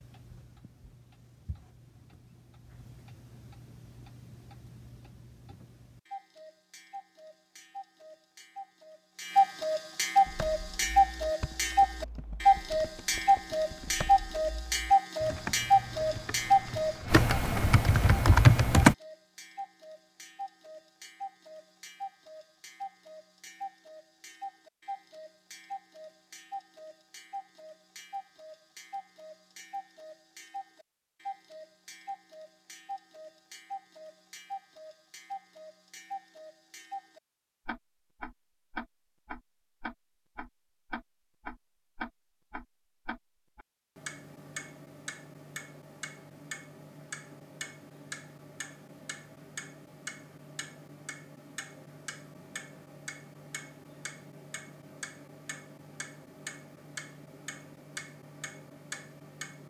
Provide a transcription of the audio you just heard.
(no speech)